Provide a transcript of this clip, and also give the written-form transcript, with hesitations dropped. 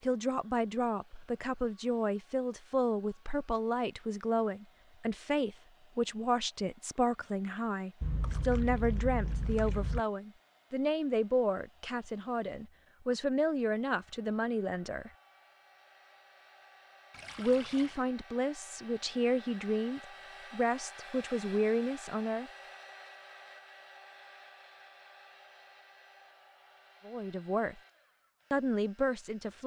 till drop by drop the cup of joy filled full with purple light was glowing, and faith, which washed it sparkling high, still never dreamt the overflowing. The name they bore, Captain Hawdon, was familiar enough to the moneylender. Will he find bliss which here he dreamed, rest which was weariness on earth? Void of worth, suddenly burst into